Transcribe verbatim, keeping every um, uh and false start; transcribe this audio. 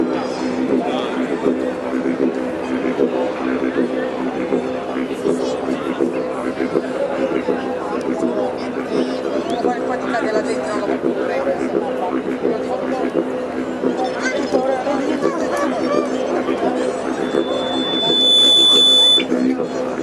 (no speech)